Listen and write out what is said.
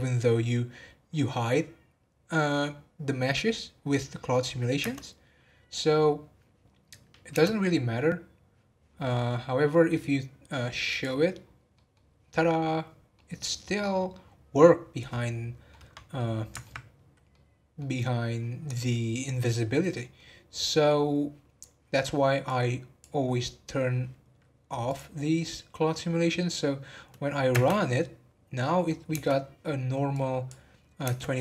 even though you hide the meshes with the cloud simulations. So it doesn't really matter. However, if you show it, ta-da, it still works behind the invisibility. So that's why I always turn off these cloud simulations. So when I run it, now we got a normal 20